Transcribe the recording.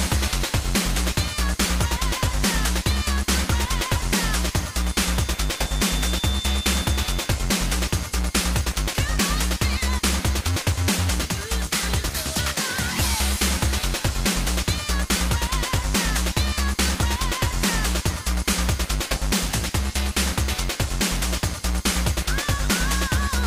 (no speech)